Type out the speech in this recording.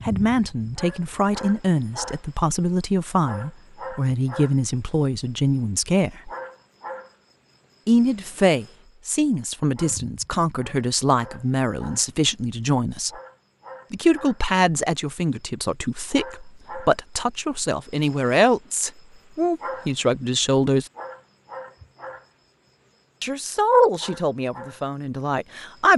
Had Manton taken fright in earnest at the possibility of fire, or had he given his employees a genuine scare? Enid Fay, seeing us from a distance, conquered her dislike of Marilyn sufficiently to join us. The cuticle pads at your fingertips are too thick, but touch yourself anywhere else. He shrugged his shoulders. Your soul, she told me over the phone in delight.